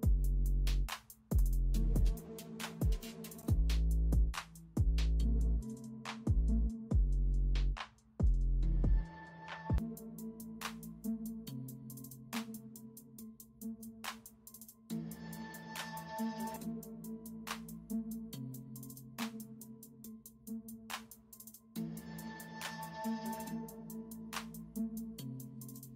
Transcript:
(no speech)